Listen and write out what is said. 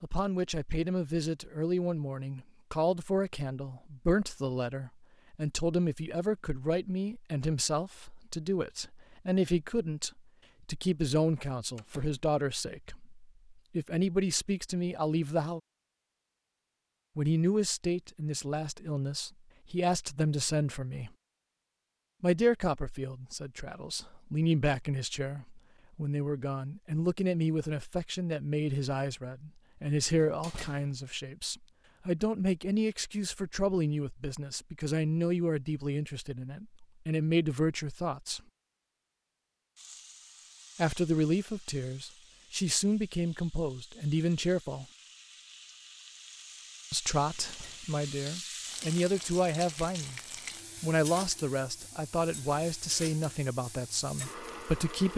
upon which I paid him a visit early one morning, called for a candle, burnt the letter, and told him if he ever could write me and himself, to do it, and if he couldn't, to keep his own counsel for his daughter's sake. If anybody speaks to me, I'll leave the house. When he knew his state in this last illness, he asked them to send for me. "My dear Copperfield," said Traddles, leaning back in his chair, when they were gone, and looking at me with an affection that made his eyes red, and his hair all kinds of shapes, "I don't make any excuse for troubling you with business, because I know you are deeply interested in it, and it may divert your thoughts." After the relief of tears, she soon became composed and even cheerful. "Trot, my dear, and the other 2 I have by me. When I lost the rest, I thought it wise to say nothing about that sum, but to keep